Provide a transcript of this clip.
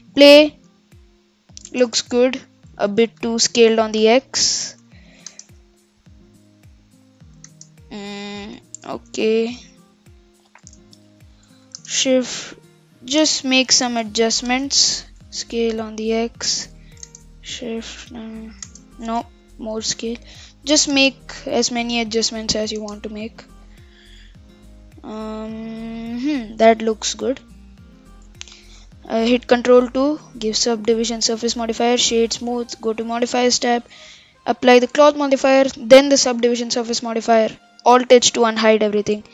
Play looks good, a bit too scaled on the X. Okay. Shift, just make some adjustments. Scale on the X. Shift, no, more scale. Just make as many adjustments as you want to make. That looks good. Hit Ctrl 2, give subdivision surface modifier, shade smooth, go to modifiers tab, apply the cloth modifier, then the subdivision surface modifier, alt H to unhide everything.